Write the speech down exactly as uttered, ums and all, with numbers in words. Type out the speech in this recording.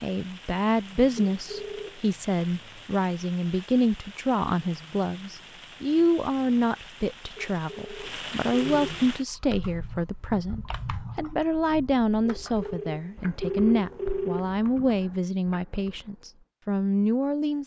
"A bad business," he said, rising and beginning to draw on his gloves. "You are not fit to travel, but are welcome to stay here for the present. Had better lie down on the sofa there, and take a nap while I am away visiting my patients. From New Orleans,